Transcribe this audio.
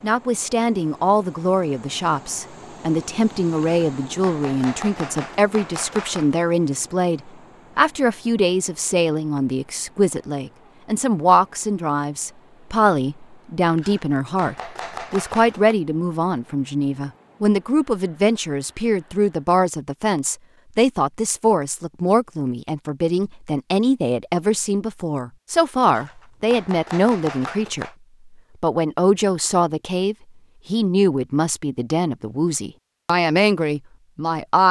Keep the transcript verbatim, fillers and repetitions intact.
Notwithstanding all the glory of the shops, and the tempting array of the jewelry and trinkets of every description therein displayed, after a few days of sailing on the exquisite lake, and some walks and drives, Polly, down deep in her heart, was quite ready to move on from Geneva. When the group of adventurers peered through the bars of the fence, they thought this forest looked more gloomy and forbidding than any they had ever seen before. So far, they had met no living creature. But when Ojo saw the cave, he knew it must be the den of the Woozy. "I am angry. My eyes